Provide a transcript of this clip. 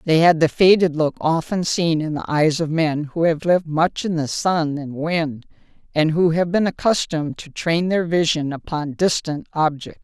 They had the faded look often seen in the eyes of men who have lived much in the sun and wind, and who have been accustomed to train their vision upon distant objects.